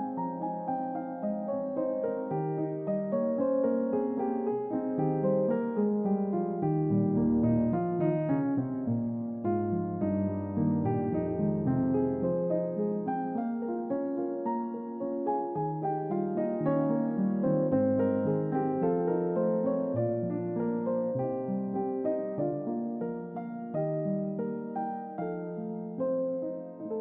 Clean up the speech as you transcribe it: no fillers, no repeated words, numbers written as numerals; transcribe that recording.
(no speech)